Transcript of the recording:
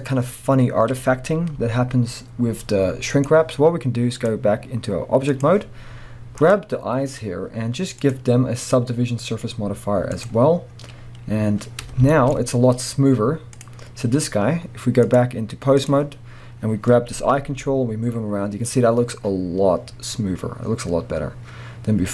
kind of funny artifacting that happens with the shrink wrap. So what we can do is go back into our object mode, grab the eyes here and just give them a subdivision surface modifier as well. And now it's a lot smoother. So this guy, if we go back into pose mode and we grab this eye control and we move him around, you can see that looks a lot smoother. It looks a lot better than before.